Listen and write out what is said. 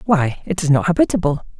Why, it is not habitable.